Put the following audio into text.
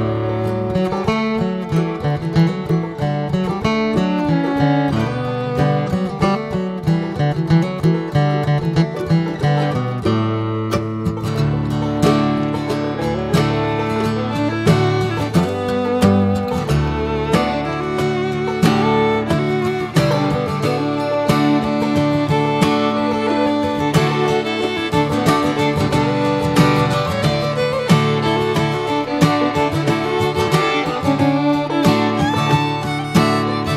(no speech)